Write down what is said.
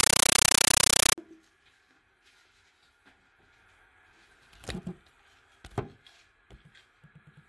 (no speech)